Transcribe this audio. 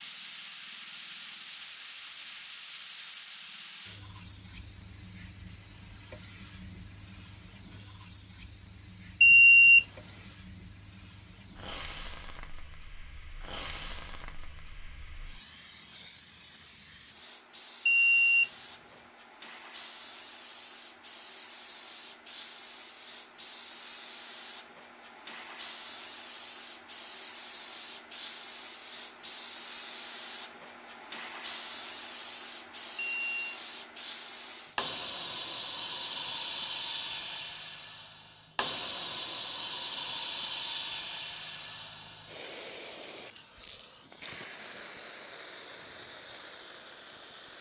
(no speech)